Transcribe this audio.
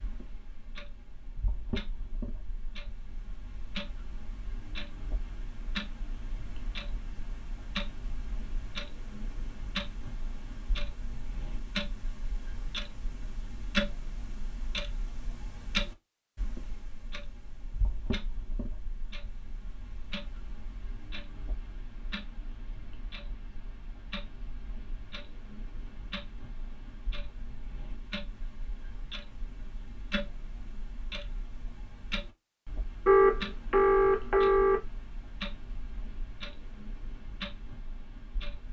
(no speech)